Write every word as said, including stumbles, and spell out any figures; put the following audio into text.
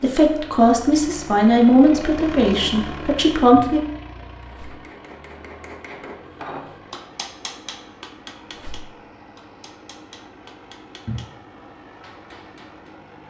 The fact caused Missus Viner a moment's perturbation, but she promptly